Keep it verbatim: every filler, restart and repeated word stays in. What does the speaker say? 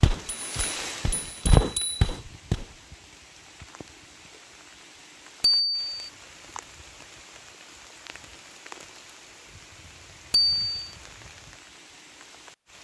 (no speech)